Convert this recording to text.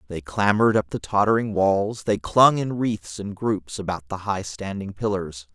They clambered up the tottering walls, they clung in wreaths and groups about the high-standing pillars.